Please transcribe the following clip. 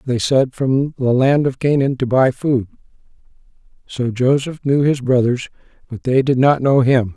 they said, from the land of Canaan to buy food. So Joseph knew his brothers, but they did not know him.